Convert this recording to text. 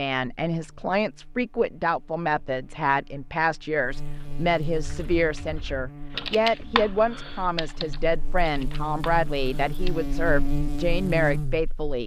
and his client's frequent doubtful methods had, in past years, met his severe censure. Yet he had once promised his dead friend, Tom Bradley, that he would serve Jane Merrick faithfully.